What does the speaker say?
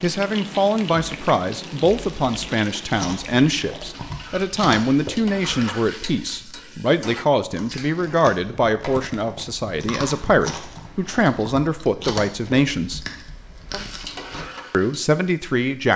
his having fallen by surprise both upon Spanish towns and ships, at a time when the two nations were at peace, rightly caused him to be regarded by a portion of society as a pirate who tramples underfoot the rights of nations. 73 Jack